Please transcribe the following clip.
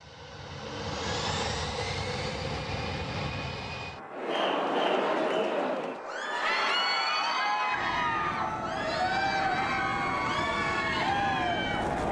(no speech)